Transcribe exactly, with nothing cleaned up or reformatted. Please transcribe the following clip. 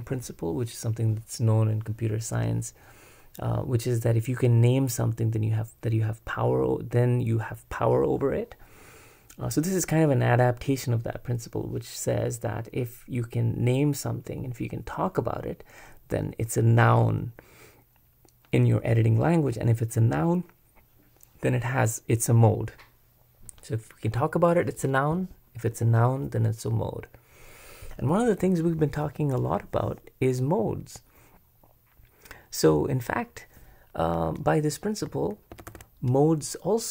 principle, which is something that's known in computer science, uh, which is that if you can name something, then you have that you have power. Then you have power over it. Uh, so this is kind of an adaptation of that principle, which says that if you can name something, if you can talk about it, then it's a noun in your editing language. And if it's a noun, then it has it's a mode. So if we can talk about it, it's a noun. If it's a noun, then it's a mode. And one of the things we've been talking a lot about is modes. So in fact, uh, by this principle, modes also